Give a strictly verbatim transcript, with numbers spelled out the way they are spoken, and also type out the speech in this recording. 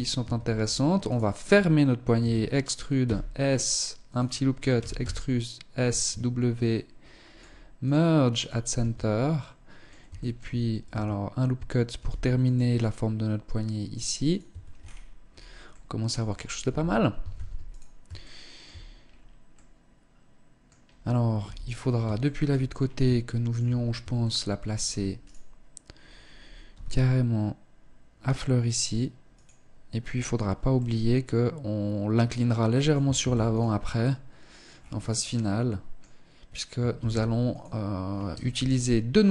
qui sont intéressantes. On va fermer notre poignée, extrude S, un petit loop cut, extrude S, W, merge at center. Et puis, alors, un loop cut pour terminer la forme de notre poignée ici. On commence à avoir quelque chose de pas mal. Alors, il faudra, depuis la vue de côté, que nous venions, je pense, la placer carrément à fleur ici. Et puis, il ne faudra pas oublier qu'on l'inclinera légèrement sur l'avant après, en phase finale, puisque nous allons euh, utiliser de